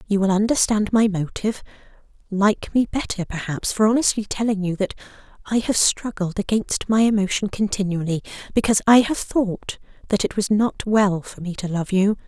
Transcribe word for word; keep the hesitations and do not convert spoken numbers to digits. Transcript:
You will understand my motive, like me better perhaps for honestly telling you that I have struggled against my emotion continually, because I have thought that it was not well for me to love you,